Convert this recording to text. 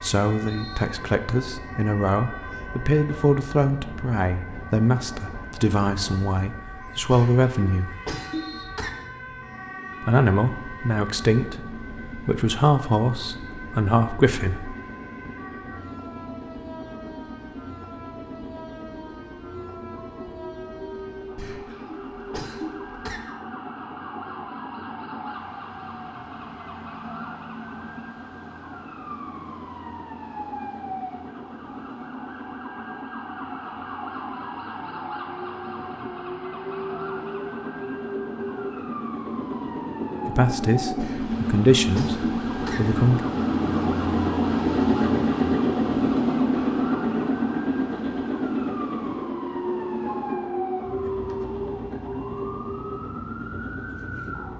So the tax collectors, in a row, appeared before the throne to pray their master to devise some way to swell the revenue. An animal, now extinct, which was half horse and half griffin. Capacities and conditions of the country.